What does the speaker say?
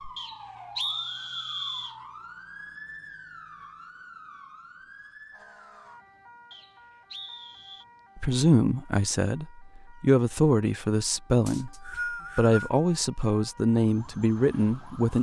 "Presume," I said, "you have authority for this spelling, but I have always supposed the name to be written with an